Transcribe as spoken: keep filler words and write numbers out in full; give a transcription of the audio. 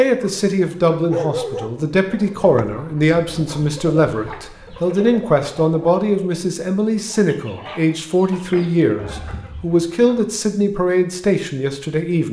At the City of Dublin Hospital, the Deputy Coroner, in the absence of Mister Leverett, held an inquest on the body of Missus Emily Sinico, aged forty-three years, who was killed at Sydney Parade Station yesterday evening.